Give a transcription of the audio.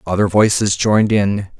Other voices joined in,